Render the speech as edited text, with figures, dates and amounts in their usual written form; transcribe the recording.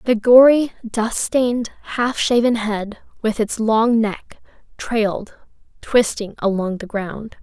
The gory, dust-stained, half-shaven head, with its long neck, trailed, twisting along the ground.